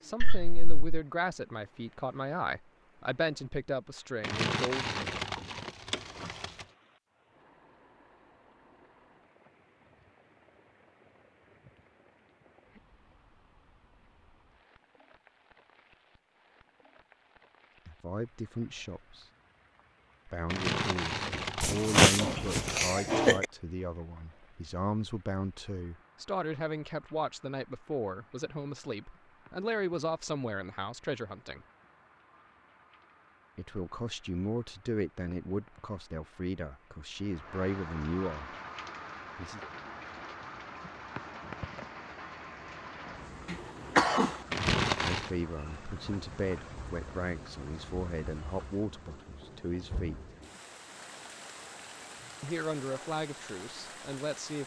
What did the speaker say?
Something in the withered grass at my feet caught my eye. I bent and picked up a string of gold. Five different shops, bound with cords, all lame foot tied tight to the other one. His arms were bound too. Stoddard, having kept watch the night before, was at home asleep, and Larry was off somewhere in the house treasure hunting. It will cost you more to do it than it would cost Elfrida, because she is braver than you are. Fever and put him to bed with wet rags on his forehead and hot water bottles to his feet. Here under a flag of truce, and let's see if